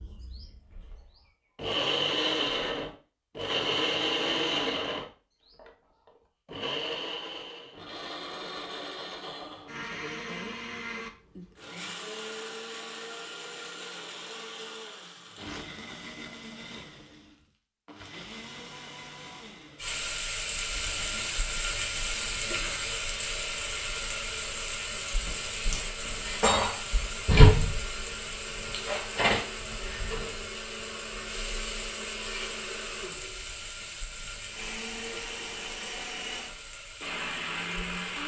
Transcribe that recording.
(no speech)